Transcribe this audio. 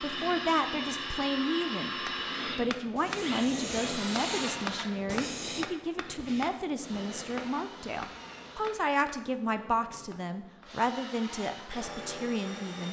Before that, they're just plain heathen. But if you want your money to go to a Methodist missionary, you can give it to the Methodist minister of Markdale. Suppose I ought to give my box to them rather than to Presbyterian heathen.